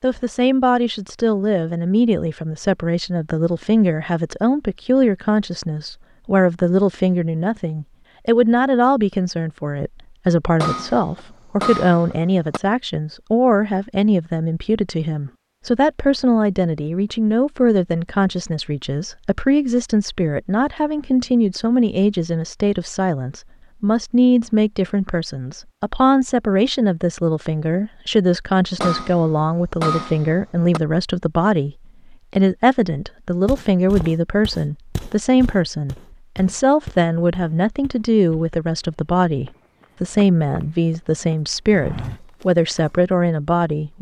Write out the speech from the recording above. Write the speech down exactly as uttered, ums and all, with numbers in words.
though if the same body should still live, and immediately from the separation of the little finger have its own peculiar consciousness, whereof the little finger knew nothing, it would not at all be concerned for it, as a part of itself, or could own any of its actions, or have any of them imputed to him. So that personal identity, reaching no further than consciousness reaches, a pre-existent spirit, not having continued so many ages in a state of silence, must needs make different persons. Upon separation of this little finger, should this consciousness go along with the little finger and leave the rest of the body, it is evident the little finger would be the person, the same person, and self then would have nothing to do with the rest of the body. The same man, viz. the same spirit, whether separate or in a body,